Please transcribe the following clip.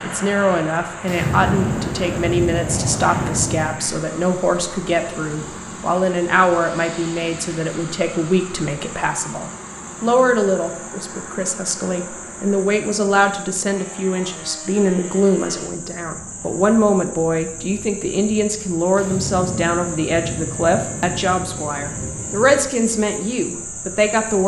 It's narrow enough, and it oughtn't to take many minutes to stop this gap so that no horse could get through, while in an hour it might be made so that it would take a week to make it passable. "Lower it a little," whispered Chris huskily, and the weight was allowed to descend a few inches, being in the gloom as it went down. "But one moment, boy. Do you think the Indians can lower themselves down over the edge of the cliff?" "That job, Squire." "The Redskins meant you, but they got the